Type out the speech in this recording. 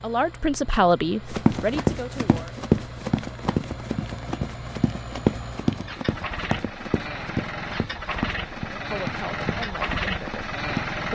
A large principality, ready to go to war. Full of health and life.